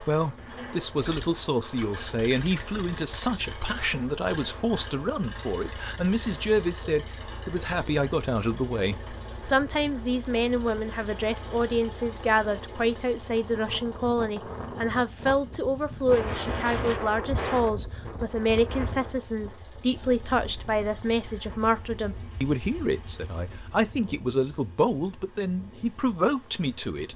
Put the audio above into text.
Well, this was a little saucy, you'll say, and he flew into such a passion that I was forced to run for it, and Mrs. Jervis said it was happy I got out of the way. Sometimes these men and women have addressed audiences gathered quite outside the Russian colony, and have filled to overflowing Chicago's largest halls with American citizens deeply touched by this message of martyrdom. He would hear it, said I. I think it was a little bold, but then he provoked me to it.